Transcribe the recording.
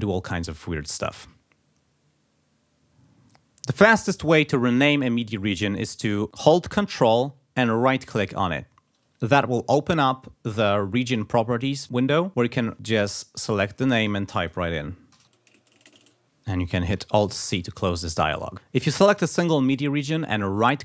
do all kinds of weird stuff. The fastest way to rename a media region is to hold Control and right-click on it. That will open up the region properties window where you can just select the name and type right in. And you can hit Alt-C to close this dialog. If you select a single media region and right